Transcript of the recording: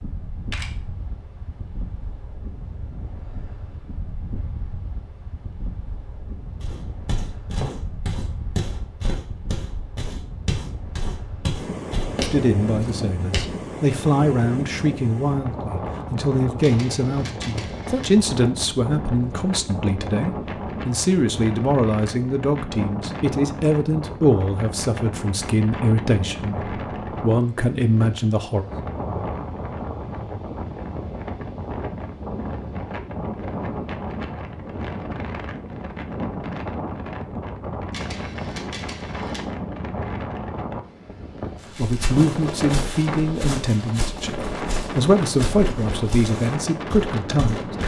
In by the sailors. They fly round, shrieking wildly, until they have gained some altitude. Such incidents were happening constantly today, and seriously demoralising the dog teams. It is evident all have suffered from skin irritation. One can imagine the horror. Of its movements in feeding and tending its chick, as well as some photographs of these events at critical times.